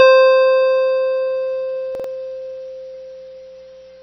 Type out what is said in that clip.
(no speech)